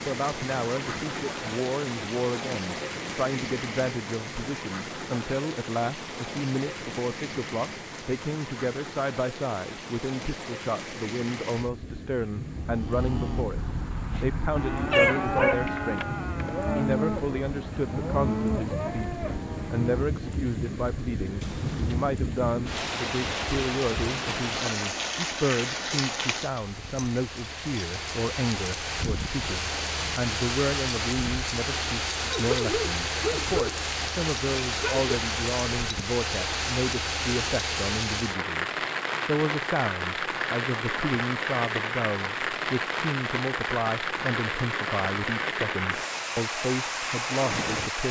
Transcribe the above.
For about an hour, the two ships wore and wore again, trying to get advantage of position, until, at last, a few minutes before 6 o'clock, they came together side by side, within pistol shots of the wind almost astern, and running before it. They pounded each other with all their strength. He never fully understood the causes of his defeat, and never excused it by pleading, as he might have done, the great superiority of his enemy. Each bird seemed to sound some note of fear, or anger, or secret, and the whirling of wings never ceased nor lessened. Of course, some of those already drawn into the vortex noticed the effect on individuals. There was a sound, as of the cooing sob of doves, which seemed to multiply and intensify with each second. His face had lost its appearance.